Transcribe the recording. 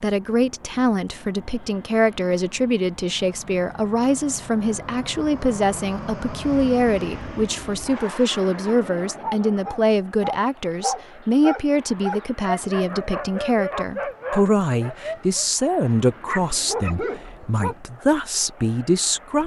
that a great talent for depicting character is attributed to Shakespeare arises from his actually possessing a peculiarity which for superficial observers, and in the play of good actors, may appear to be the capacity of depicting character. For I, discerned across them, might thus be described.